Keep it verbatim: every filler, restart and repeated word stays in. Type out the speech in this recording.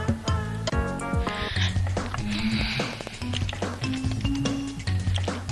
(no speech)